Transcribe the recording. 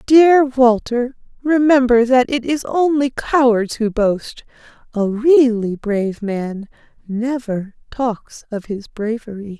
Dear Walter, remember that it is only cowards who boast. A really brave man never talks of his bravery.